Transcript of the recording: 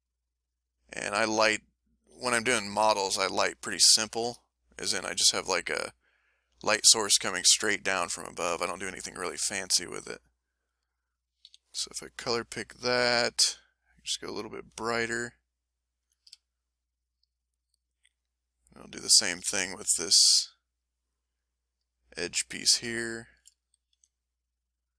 And I light, when I'm doing models, I light pretty simple, as in I just have like a light source coming straight down from above. I don't do anything really fancy with it. So if I color pick that, just go a little bit brighter. I'll do the same thing with this edge piece here.